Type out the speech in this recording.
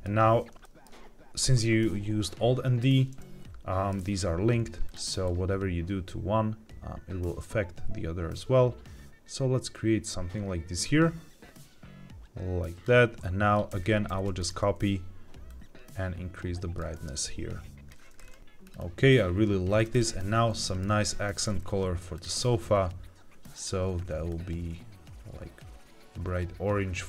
And now, since you used Alt and D, these are linked, so whatever you do to one, it will affect the other as well. So let's create something like this here, like that. And now again, I will just copy and increase the brightness here. Okay, I really like this. And now some nice accent color for the sofa. So that will be like bright orange